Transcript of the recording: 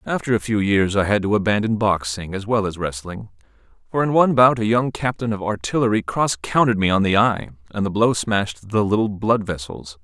After a few years I had to abandon boxing as well as wrestling, for in one bout a young captain of artillery cross-countered me on the eye, and the blow smashed the little blood vessels.